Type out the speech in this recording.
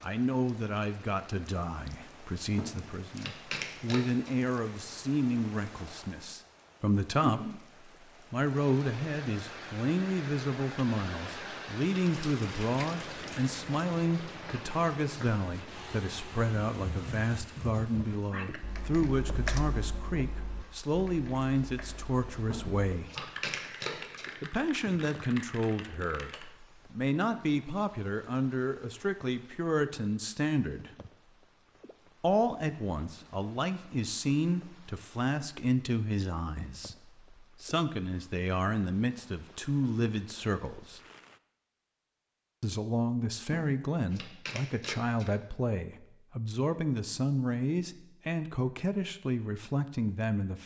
"I know that I've got to die," proceeds the prisoner, with an air of seeming recklessness. From the top, my road ahead is plainly visible for miles, leading through the broad and smiling Cattargus Valley that is spread out like a vast garden below, through which Cattargus Creek slowly winds its tortuous way. The passion that controlled her may not be popular under a strictly Puritan standard. All at once a light is seen to flash into his eyes, sunken as they are in the midst of two livid circles. Is along this fairy glen like a child at play, absorbing the sun rays and coquettishly reflecting them in the